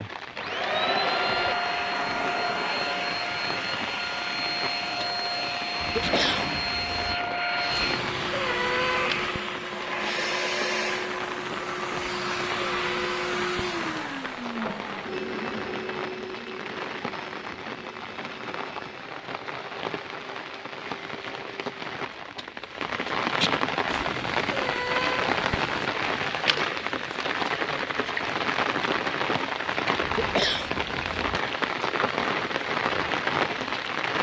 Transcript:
(no speech)